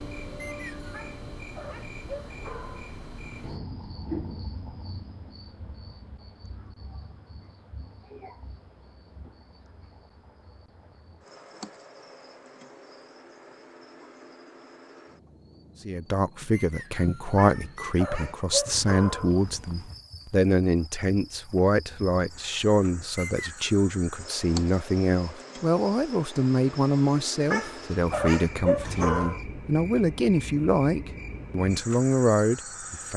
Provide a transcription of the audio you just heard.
See a dark figure that came quietly creeping across the sand towards them. Then an intense white light shone so that the children could see nothing else. "Well, I've often made one of myself," said Elfrida comfortingly, "and I will again if you like." He went along the road